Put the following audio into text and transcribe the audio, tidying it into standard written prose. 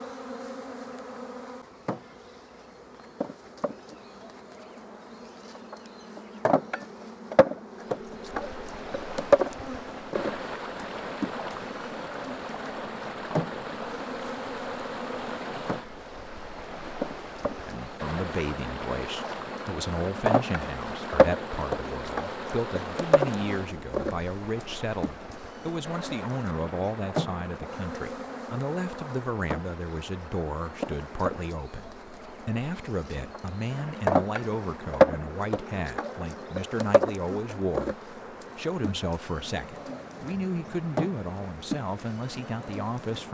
Bathing place. It was an old-fashioned house for that part of the world, built a good many years ago by a rich settler who was once the owner of all that side of the country. On the left of the veranda there was a door stood partly open, and after a bit a man in a light overcoat and a white hat, like Mr. Knightley always wore, showed himself for a second. We knew he couldn't do it all himself unless he got the office from